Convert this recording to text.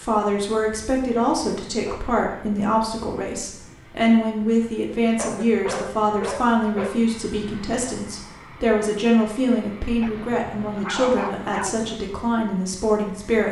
Fathers were expected also to take part in the obstacle race, and when with the advance of years the fathers finally refused to be contestants, there was a general feeling of pained regret among the children at such a decline in the sporting spirit.